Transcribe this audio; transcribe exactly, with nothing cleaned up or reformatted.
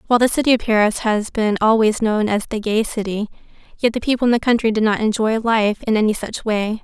While the city of Paris has been always known as the gay city, yet the people in the country did not enjoy life in any such way.